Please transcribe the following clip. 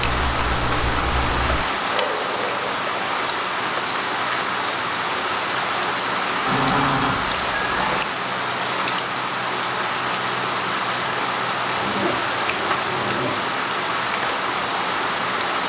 (no speech)